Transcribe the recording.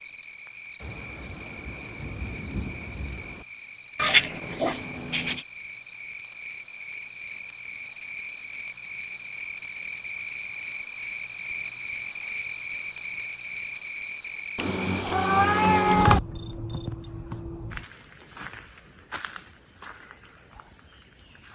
(no speech)